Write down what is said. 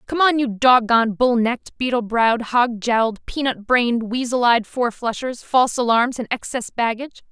Come on, you doggone bull-necked, beetle-browed, hog-jowled, peanut-brained, weasel-eyed four-flushers, false alarms, and excess baggage.